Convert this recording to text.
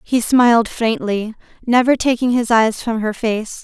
He smiled faintly, never taking his eyes from her face.